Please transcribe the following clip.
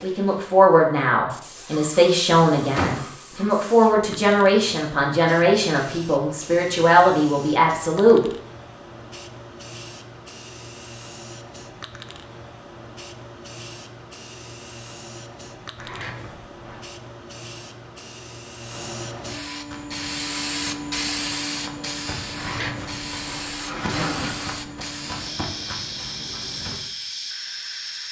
We can look forward now, and his face shone again. We can look forward to generation upon generation of people whose spirituality will be absolute.